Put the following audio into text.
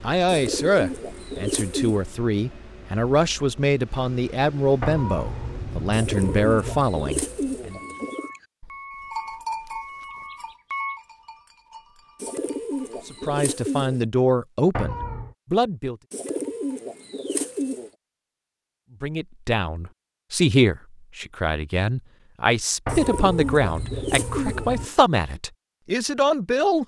"Aye, aye, sir," answered 2 or 3, and a rush was made upon the Admiral Benbow, the lantern-bearer following. Surprised to find the door open. Blood built. "Bring it down. See here," she cried again. "I spit upon the ground and crack my thumb at it." "Is it on, Bill?"